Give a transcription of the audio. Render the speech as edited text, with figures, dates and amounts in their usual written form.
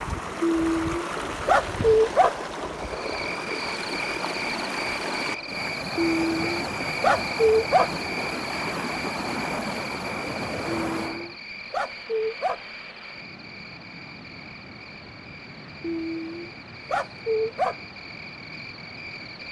(no speech)